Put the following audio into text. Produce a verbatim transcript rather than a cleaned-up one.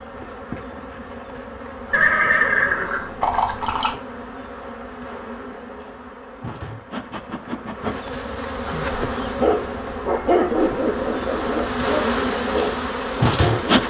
(no speech)